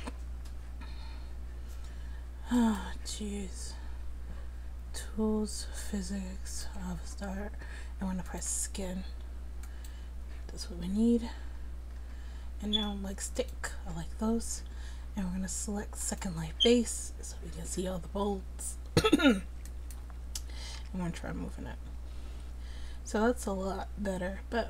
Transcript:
Oh, jeez. Tools, physics, of start. I want to press skin. That's what we need. And now like stick, I like those. And we're going to select Second Life base so we can see all the bolts. I'm going to try moving it. So that's a lot better, but